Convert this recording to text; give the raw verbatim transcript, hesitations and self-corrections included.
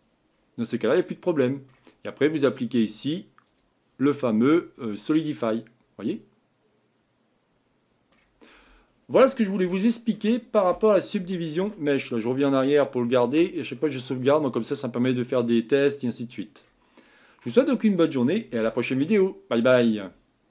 Dans ces cas-là, il n'y a plus de problème. Et après, vous appliquez ici le fameux euh, Solidify. Voyez ? Voilà ce que je voulais vous expliquer par rapport à la subdivision mesh. Là, je reviens en arrière pour le garder et à chaque fois je sauvegarde, donc comme ça, ça me permet de faire des tests et ainsi de suite. Je vous souhaite donc une bonne journée et à la prochaine vidéo. Bye bye.